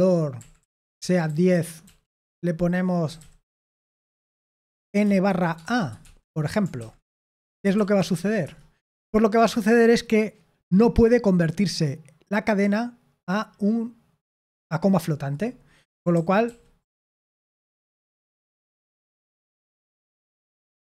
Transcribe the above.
sea 10, le ponemos n/a, por ejemplo. ¿Qué es lo que va a suceder? Pues lo que va a suceder es que no puede convertirse la cadena a coma flotante, con lo cual